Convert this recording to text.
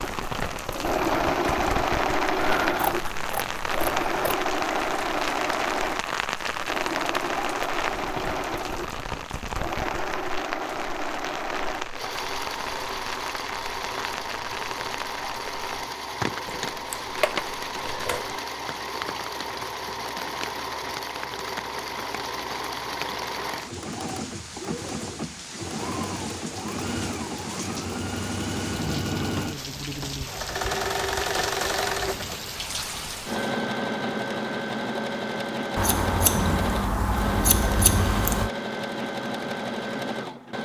(no speech)